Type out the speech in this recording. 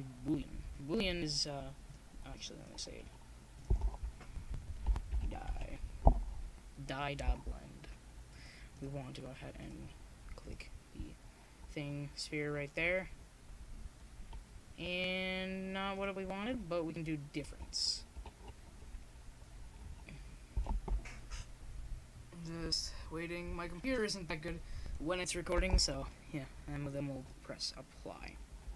boolean. Boolean is actually, let me say die.blend. We want to go ahead and click the thing sphere right there, and not what we wanted, but we can do difference. Just waiting. My computer isn't that good when it's recording, so yeah, and then we'll press apply.